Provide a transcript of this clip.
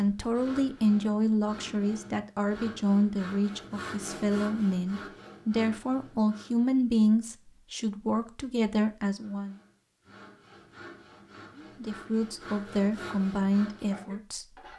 and thoroughly enjoy luxuries that are beyond the reach of his fellow men. Therefore, all human beings should work together as one. The fruits of their combined efforts.